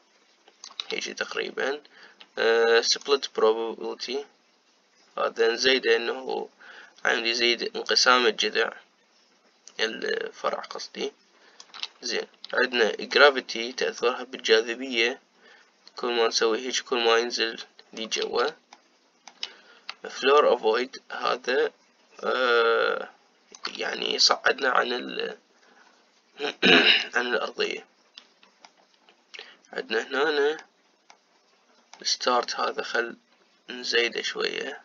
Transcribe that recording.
هيجي تقريبا split probability. هذا نزيد انه عندي زيد انقسام الجذع الفرع قصدي. زين عندنا gravity تأثرها بالجاذبية، كل ما نسوي هيك كل ما ينزل دي جوا. floor avoid هذا يعني صعدنا عن عن الأرضية. عندنا هنا start هذا خل نزيده شوية